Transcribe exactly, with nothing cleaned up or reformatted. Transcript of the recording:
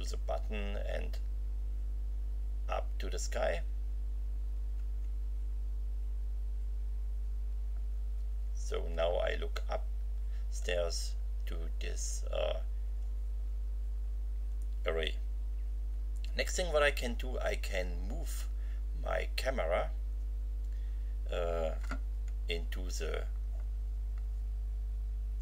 the button and up to the sky. So now I look upstairs to this uh, array. Next thing what I can do, I can move my camera uh, into the